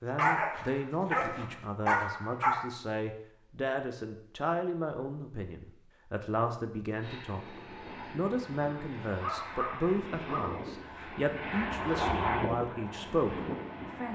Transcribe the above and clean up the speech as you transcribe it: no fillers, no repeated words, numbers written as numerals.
Well, they nodded to each other as much as to say, "That is entirely my own opinion." At last they began to talk, not as men converse, but both at once, yet each listening while each spoke.